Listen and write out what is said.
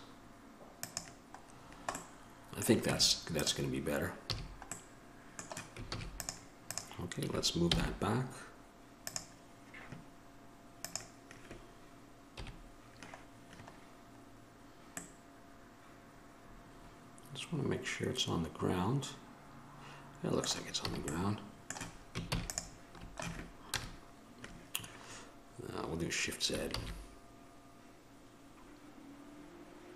I think that's going to be better. Okay, let's move that back. Just want to make sure it's on the ground. It looks like it's on the ground. We'll do Shift Z.